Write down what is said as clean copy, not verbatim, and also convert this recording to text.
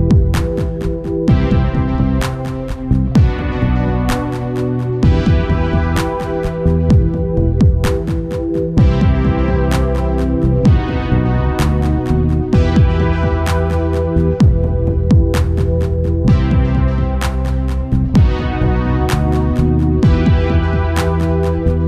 (no speech)